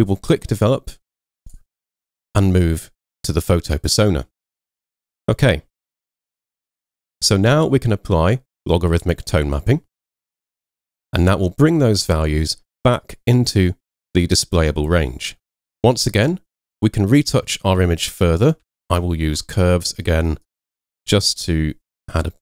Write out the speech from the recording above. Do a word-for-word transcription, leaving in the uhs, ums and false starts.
we will click develop and move to the photo persona. Okay. So now we can apply logarithmic tone mapping, and that will bring those values back into the displayable range. Once again, we can retouch our image further. I will use curves again just to add a